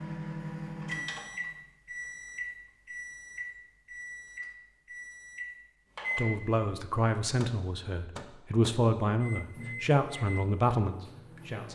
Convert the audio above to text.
Dull blows, the cry of a sentinel was heard. It was followed by another. Shouts ran along the battlements. Shouts